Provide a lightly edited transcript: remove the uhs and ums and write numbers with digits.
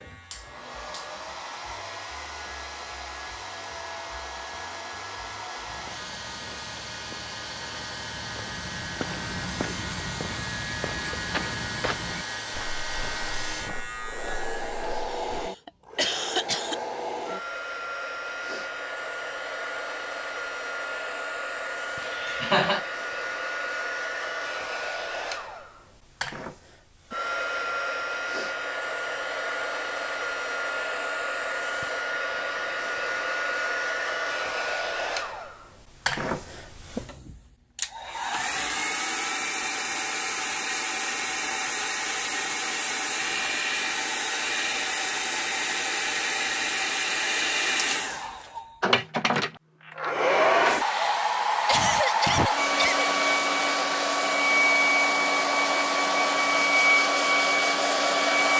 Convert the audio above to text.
(no speech)